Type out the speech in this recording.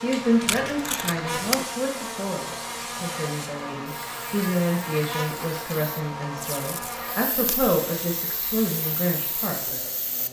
You've been threatened to try to help towards the sword, returned the lady, whose enunciation was caressing and slow, apropos of this explosion in Greenwich Park.